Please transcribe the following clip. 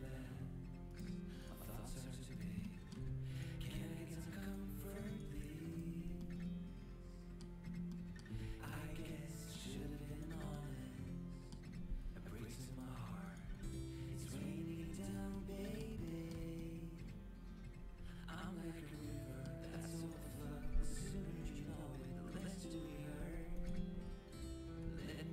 My thoughts are to be. Can I get some comfort, please? I guess should have been honest. It breaks in my heart. It's raining down, baby. I'm like a river that's overflowing. The sooner you know it, the less do we hurt.